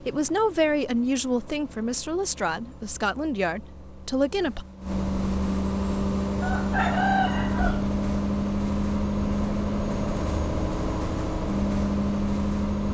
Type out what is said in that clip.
It was no very unusual thing for Mr. Lestrade, of Scotland Yard, to look in upon.